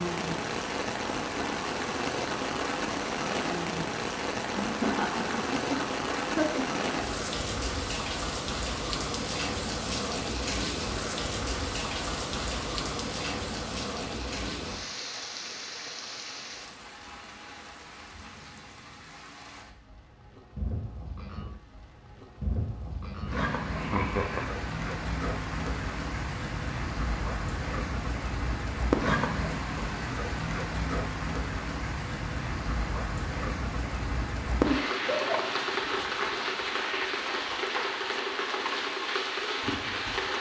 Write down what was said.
(no speech)